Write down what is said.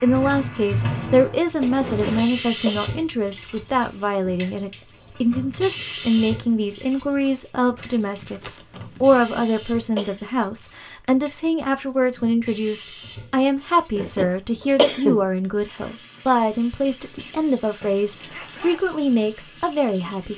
In the last case, there is a method of manifesting our interest without violating etiquette. It consists in making these inquiries of domestics, or of other persons of the house, and of saying afterwards when introduced, "I am happy, sir, to hear that you are in good health," but, when placed at the end of a phrase, frequently makes a very happy